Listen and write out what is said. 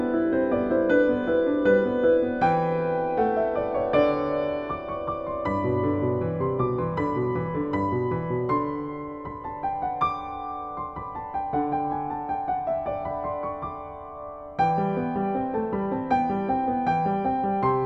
(no speech)